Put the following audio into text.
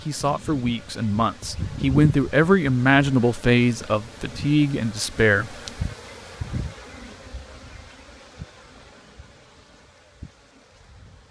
he sought for weeks and months. He went through every imaginable phase of fatigue and despair.